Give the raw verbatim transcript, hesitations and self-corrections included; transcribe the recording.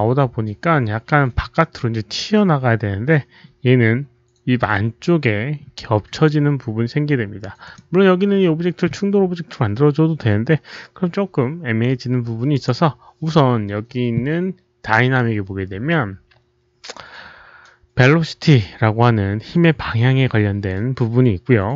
나오다 보니까 약간 바깥으로 이제 튀어나가야 되는데 얘는 입 안쪽에 겹쳐지는 부분이 생기게 됩니다. 물론 여기는 이 오브젝트를 충돌 오브젝트로 만들어줘도 되는데 그럼 조금 애매해지는 부분이 있어서 우선 여기 있는 다이나믹을 보게 되면 벨로시티라고 하는 힘의 방향에 관련된 부분이 있고요.